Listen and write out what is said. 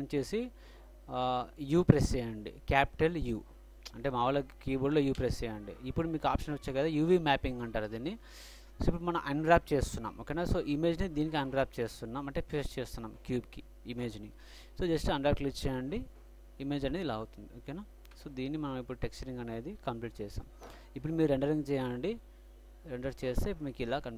చేసి you press చేయండి, capital you అంటే మామూలుగా కీబోర్డ్లో యూ ప్రెస్ చేయండి. ఇప్పుడు మీకు ఆప్షన్ వచ్చాయి కదా యూవీ మ్యాపింగ్ అంటారు దీన్ని. సో ఇప్పుడు మనం అన్రాప్ చేస్తున్నాం ఓకేనా. సో ఇమేజ్ని దీనికి అన్రాప్ చేస్తున్నాం అంటే పేస్ట్ చేస్తున్నాం క్యూబ్కి ఇమేజ్ని. సో జస్ట్ అన్రాప్ క్లిక్ చేయండి, ఇమేజ్ అనేది ఇలా అవుతుంది ఓకేనా. సో దీన్ని మనం ఇప్పుడు టెక్స్చరింగ్ అనేది కంప్లీట్ చేసాం. ఇప్పుడు మీరు రెండరింగ్ చేయండి, రెండర్ చేస్తే మీకు ఇలా